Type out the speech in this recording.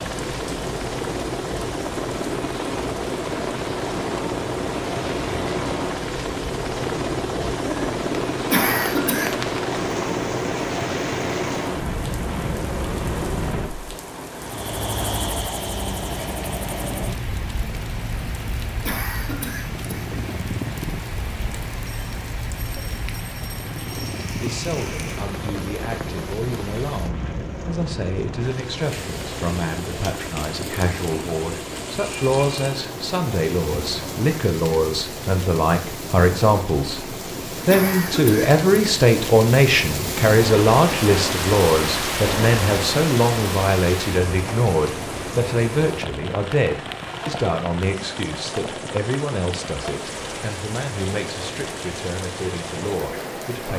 Seldom unduly active or even alarmed. As I say, it is an extravagance for a man to patronise a casual board. Such laws as Sunday laws, liquor laws, and the like are examples. Then, too, every state or nation carries a large list of laws that men have so long violated and ignored that they virtually are dead. It's done on the excuse that everyone else does it, and the man who makes a strict return according to law would pay